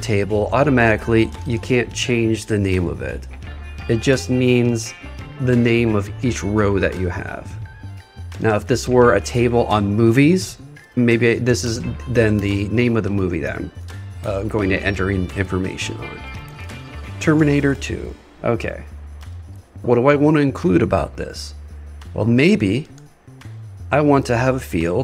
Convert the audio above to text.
table, automatically you can't change the name of it. It just means the name of each row that you have. Now, if this were a table on movies, maybe this is then the name of the movie that I'm going to enter in information on. Terminator 2. Okay. What do I want to include about this? Well, maybe I want to have a field